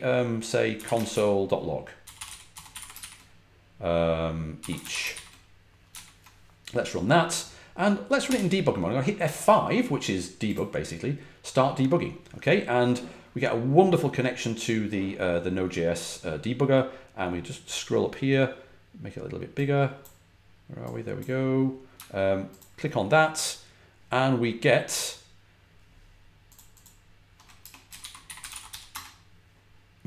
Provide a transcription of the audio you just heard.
say console.log each. Let's run that, and let's run it in debug mode. I'm going to hit F5, which is debug basically, start debugging. Okay, and we get a wonderful connection to the Node.js debugger, and we just scroll up here, make it a little bit bigger. Where are we? There we go. Click on that, and we get